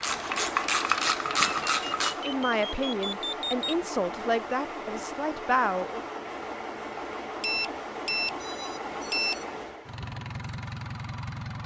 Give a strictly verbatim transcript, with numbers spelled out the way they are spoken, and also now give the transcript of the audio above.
In my opinion, an insult like that of a slight bow